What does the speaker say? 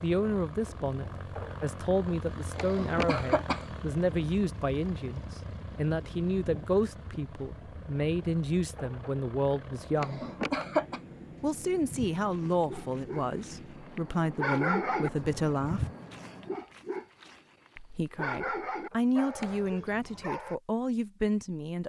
The owner of this bonnet has told me that the stone arrowhead was never used by Indians, and that he knew that ghost people made and used them when the world was young. We'll soon see how lawful it was, replied the woman with a bitter laugh. He cried, I kneel to you in gratitude for all you've been to me and